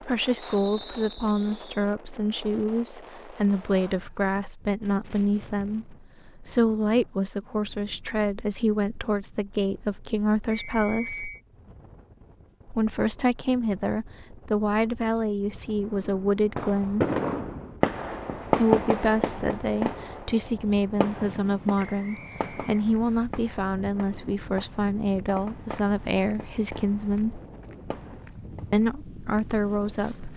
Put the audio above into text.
Precious gold was upon the stirrups and shoes, and the blade of grass bent not beneath them. So light was the courser's tread as he went towards the gate of King Arthur's palace. When first I came hither, the wide valley you see was a wooded glen. It will be best, said they, to seek Mabon, the son of Modron, and he will not be found unless we first find Eadel, the son of Aer, his kinsman. Then Arthur rose up,